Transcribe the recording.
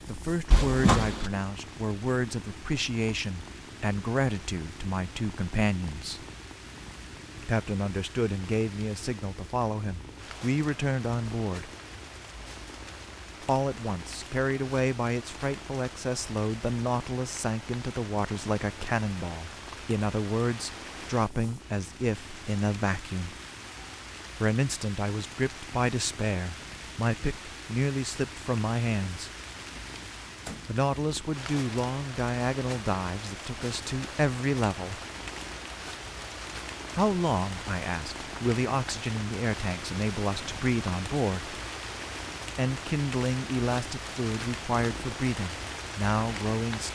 The first words I pronounced were words of appreciation and gratitude to my 2 companions. Captain understood and gave me a signal to follow him. We returned on board. All at once, carried away by its frightful excess load, the Nautilus sank into the waters like a cannonball. In other words, dropping as if in a vacuum. For an instant I was gripped by despair. My pick nearly slipped from my hands. The Nautilus would do long diagonal dives that took us to every level. "How long," I asked, "will the oxygen in the air tanks enable us to breathe on board?" "And kindling elastic fluid required for breathing, now growing